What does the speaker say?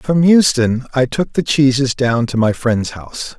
From Houston, I took the cheeses down to my friend's house.